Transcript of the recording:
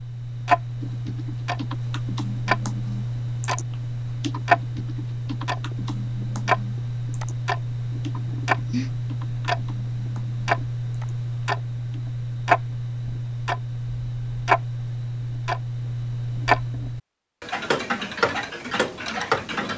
(no speech)